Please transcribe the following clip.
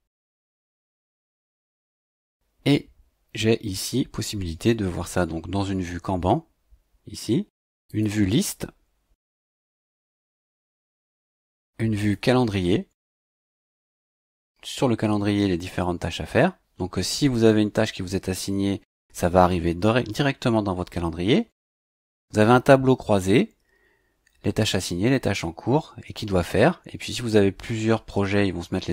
Et j'ai ici possibilité de voir ça donc dans une vue Kanban, ici, une vue liste, une vue calendrier. Sur le calendrier, les différentes tâches à faire. Donc si vous avez une tâche qui vous est assignée, ça va arriver directement dans votre calendrier. Vous avez un tableau croisé, les tâches assignées, les tâches en cours, et qui doit faire. Et puis si vous avez plusieurs projets, ils vont se mettre